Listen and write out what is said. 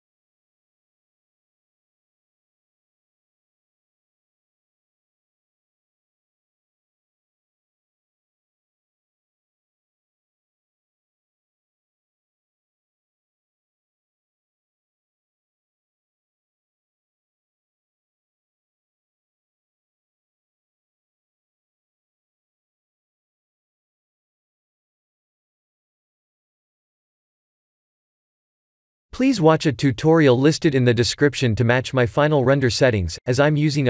Please watch a tutorial listed in the description to match my final render settings, as I'm using